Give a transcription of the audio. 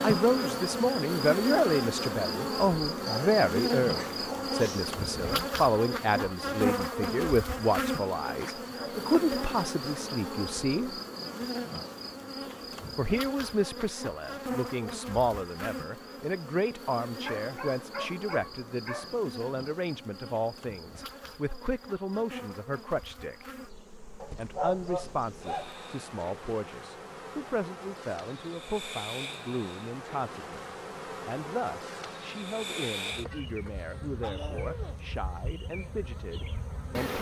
I rose this morning very early, Mr. Bennet. Oh, very early, said Miss Priscilla, following Adam's lady figure with watchful eyes. Couldn't possibly sleep, you see. For here was Miss Priscilla, looking smaller than ever, in a great armchair whence she directed the disposal and arrangement of all things, with quick little motions of her crutch-stick, and unresponsive to small Porges, who presently fell into a profound gloom in consequence, and thus she held in the eager mare, who therefore shied and fidgeted, and